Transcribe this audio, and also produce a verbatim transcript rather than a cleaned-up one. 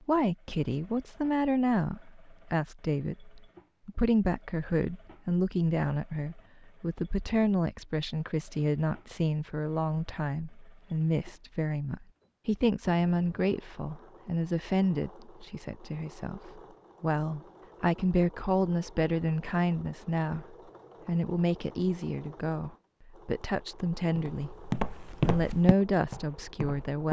"Why, Kitty, what's the matter now?" asked David, putting back her hood and looking down at her with the paternal expression Christie had not seen for a long time and missed very much. "He thinks I am ungrateful and is offended," she said to herself. "Well, I can bear coldness better than kindness now, and it will make it easier to go." But touch them tenderly, and let no dust obscure their welcome.